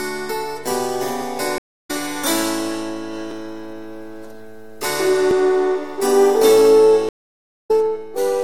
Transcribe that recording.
(no speech)